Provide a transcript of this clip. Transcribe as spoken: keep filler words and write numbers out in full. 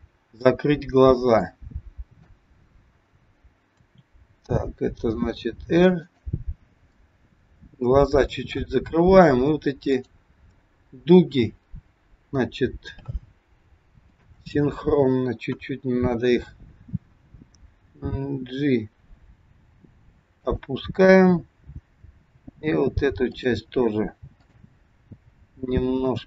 закрыть глаза. Так, это значит R. Глаза чуть-чуть закрываем. И вот эти дуги, значит, синхронно чуть-чуть надо их G опускаем. И вот эту часть тоже немножко